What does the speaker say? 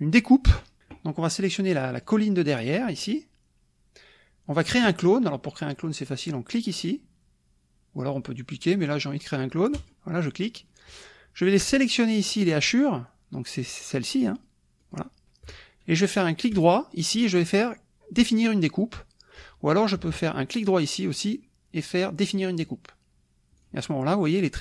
une découpe. Donc on va sélectionner la colline de derrière, ici. On va créer un clone. Alors pour créer un clone, c'est facile, on clique ici. Ou alors on peut dupliquer, mais là j'ai envie de créer un clone. Voilà, je clique. Je vais les sélectionner ici, les hachures. Donc c'est celle-ci, hein. Voilà. Et je vais faire un clic droit ici, et je vais faire définir une découpe. Ou alors je peux faire un clic droit ici aussi, et faire définir une découpe. Et à ce moment-là, vous voyez, les